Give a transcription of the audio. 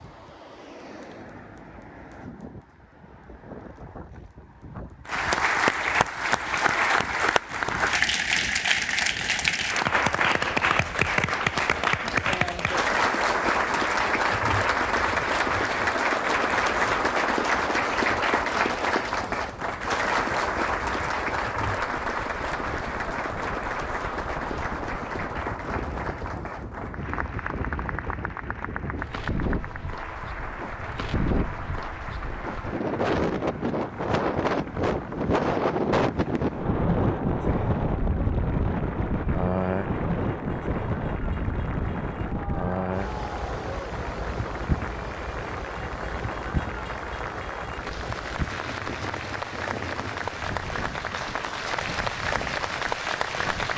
And